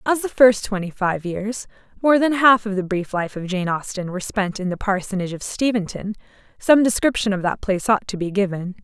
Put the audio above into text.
As the first 25 years, more than half of the brief life of Jane Austen, were spent in the parsonage of Steventon, some description of that place ought to be given.